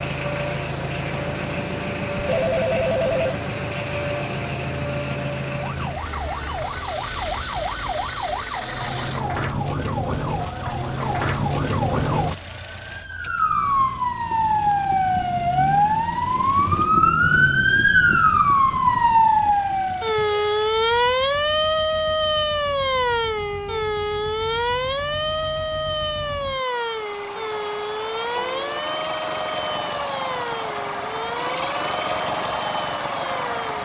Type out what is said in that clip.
(no speech)